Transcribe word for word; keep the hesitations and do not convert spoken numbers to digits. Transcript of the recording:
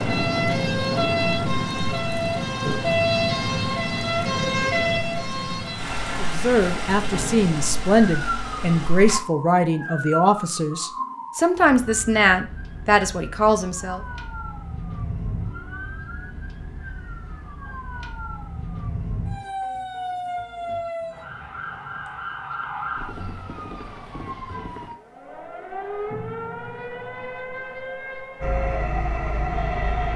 Observe after seeing the splendid and graceful riding of the officers. Sometimes this gnat, that is what he calls himself,